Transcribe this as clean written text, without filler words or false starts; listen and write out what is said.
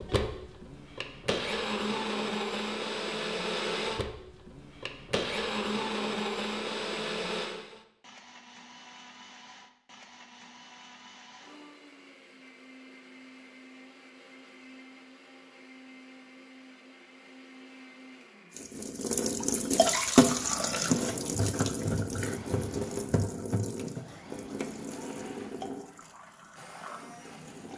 (no speech)